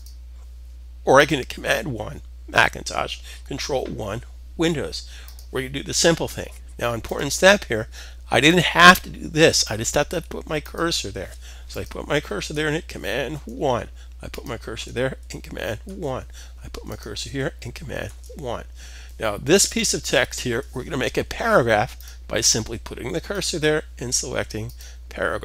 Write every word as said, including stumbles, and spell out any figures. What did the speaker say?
Or I can hit Command one, Macintosh, Control one, Windows, where you do the simple thing. Now, important step here, I didn't have to do this. I just have to put my cursor there. So I put my cursor there and hit Command one. I put my cursor there and Command one. I put my cursor here and Command one. Now, this piece of text here, we're going to make a paragraph by simply putting the cursor there and selecting paragraph.